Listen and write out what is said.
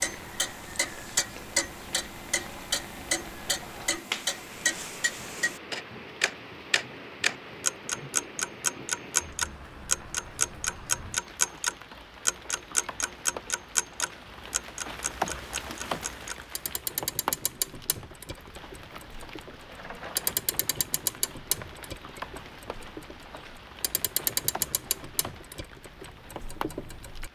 (no speech)